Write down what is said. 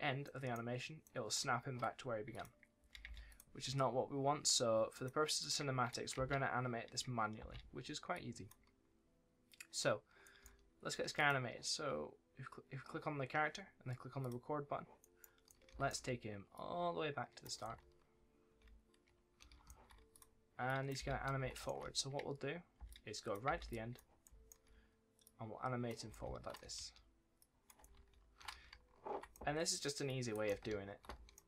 end of the animation, it will snap him back to where he began, which is not what we want. So for the purposes of cinematics, we're going to animate this manually, which is quite easy. So let's get this guy animated. So if you click on the character and then click on the record button, let's take him all the way back to the start. And he's going to animate forward. So what we'll do is go right to the end and we'll animate him forward like this. And this is just an easy way of doing it.